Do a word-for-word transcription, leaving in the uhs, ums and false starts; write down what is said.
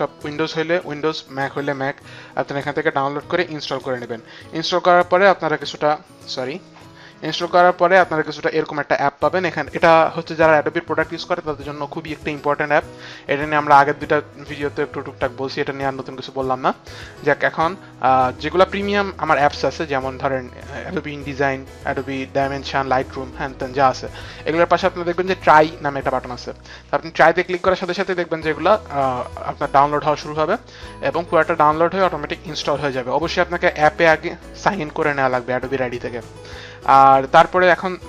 সব উইন্ডোজ হলে Windows, Mac হলে ম্যাক, আপনারা এখান থেকে ডাউনলোড করে ইনস্টল করে নেবেন। ইনস্টল করার পরে আপনারা কিছুটা সরি ইনস্টল করার পরে আপনারা কিছুটা এরকম একটা অ্যাপ পাবেন। এখানে এটা হচ্ছে যারা অ্যাডোবির প্রোডাক্ট ইউজ করে তাদের জন্য খুবই একটা ইম্পর্টেন্ট অ্যাপ। এটা নিয়ে আমরা আগের দুইটা ভিডিওতে একটু টুকটাক বলছি, এটা নিয়ে আর নতুন কিছু বললাম না। যাক, এখন যেগুলো প্রিমিয়াম আমার অ্যাপস আছে, যেমন ধরেন Adobe InDesign, Adobe dimension, Lightroom, হ্যান ত্যান যা আছে, এগুলোর পাশে আপনি দেখবেন যে ট্রাই নামে একটা বাটন আছে। আপনি ট্রাইতে ক্লিক করার সাথে সাথে দেখবেন যে এগুলো আপনার ডাউনলোড হওয়া শুরু হবে এবং পুরোটা ডাউনলোড হয়ে অটোমেটিক ইনস্টল হয়ে যাবে। অবশ্যই আপনাকে অ্যাপে আগে সাইন ইন করে নেওয়া লাগবে অ্যাডোবির আইডি থেকে। আর তারপরে এখন